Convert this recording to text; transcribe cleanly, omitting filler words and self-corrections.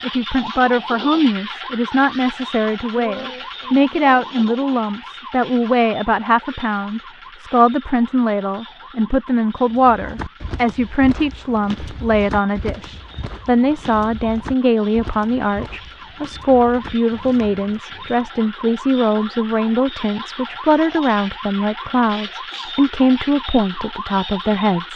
If you print butter for home use, it is not necessary to weigh it. Make it out in little lumps that will weigh about ½ pound, scald the print and ladle, and put them in cold water. As you print each lump, lay it on a dish. Then they saw, dancing gaily upon the arch, a score of beautiful maidens, dressed in fleecy robes of rainbow tints which fluttered around them like clouds, and came to a point at the top of their heads.